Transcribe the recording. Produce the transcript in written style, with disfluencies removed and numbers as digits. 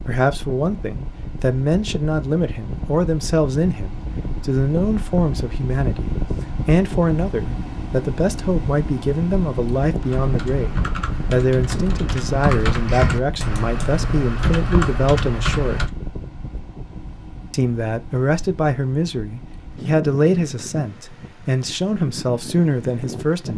Perhaps for one thing, that men should not limit him, or themselves in him, to the known forms of humanity, and for another, that the best hope might be given them of a life beyond the grave, that their instinctive desires in that direction might thus be infinitely developed and assured. It seemed that, arrested by her misery, he had delayed his ascent, and shown himself sooner than his first